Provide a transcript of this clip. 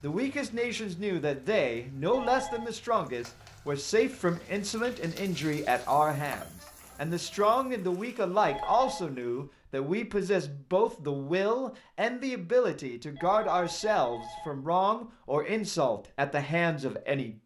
The weakest nations knew that they, no less than the strongest, were safe from insult and injury at our hands. And the strong and the weak alike also knew that we possess both the will and the ability to guard ourselves from wrong or insult at the hands of any